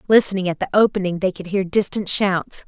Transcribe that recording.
Listening at the opening, they could hear distant shouts.